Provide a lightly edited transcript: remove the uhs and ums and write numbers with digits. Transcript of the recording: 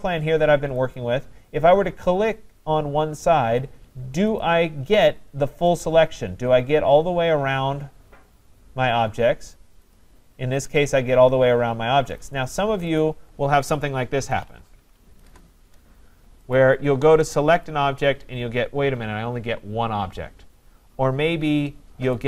plan here that I've been working with, if I were to click on one side, do I get the full selection? Do I get all the way around my objects? In this case, I get all the way around my objects. Now, some of you will have something like this happen, where you'll go to select an object and you'll get, wait a minute, I only get one object. Or maybe you'll get